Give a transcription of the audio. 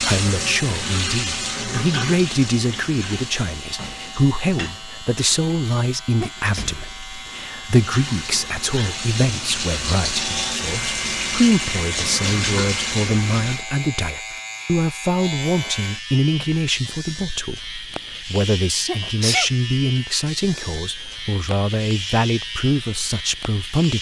I'm not sure, indeed, but he greatly disagreed with the Chinese, who held that the soul lies in the abdomen. The Greeks at all events were right, he thought, who employed the same words for the mind and the diaphragm, who are found wanting in an inclination for the bottle, whether this inclination be an exciting cause, or rather a valid proof of such profundity